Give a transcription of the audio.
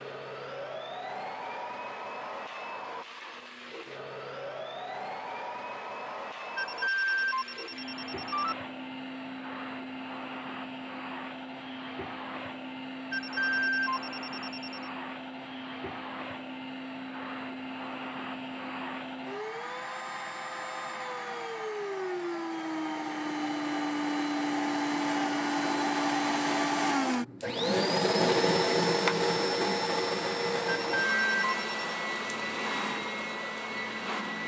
(no speech)